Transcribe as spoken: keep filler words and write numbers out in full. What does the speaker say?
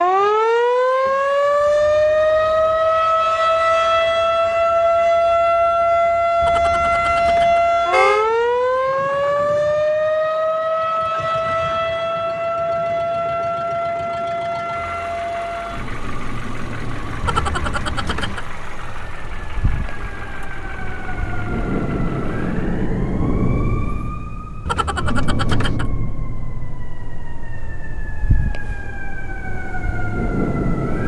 (no speech)